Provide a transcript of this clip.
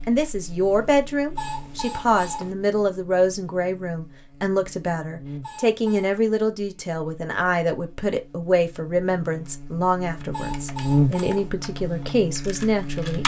"And this is your bedroom?" She paused in the middle of the rose and gray room and looked about her, taking in every little detail with an eye that would put it away for remembrance long afterwards. In any particular case was naturally